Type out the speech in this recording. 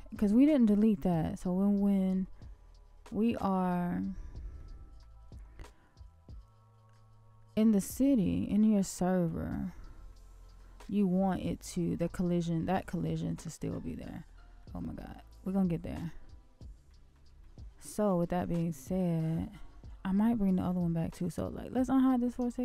because we didn't delete that. So when we are in the city, in your server, you want it to, that collision to still be there. Oh my God, we're gonna get there. So with that being said, I might bring the other one back too. So like, let's unhide this for a second.